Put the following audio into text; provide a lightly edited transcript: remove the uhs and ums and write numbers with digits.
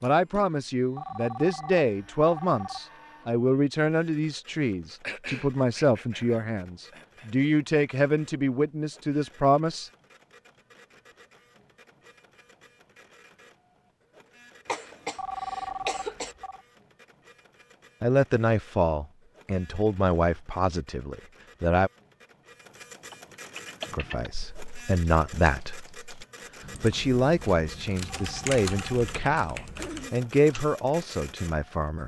But I promise you that this day, 12 months, I will return under these trees to put myself into your hands. Do you take heaven to be witness to this promise? I let the knife fall and told my wife positively that I sacrifice and not that. But she likewise changed the slave into a cow and gave her also to my farmer,